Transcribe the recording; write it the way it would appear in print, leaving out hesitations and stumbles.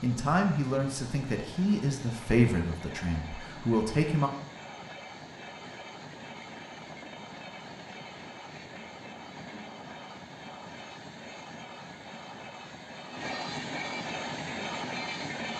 In time, he learns to think that he is the favorite of the train, who will take him up.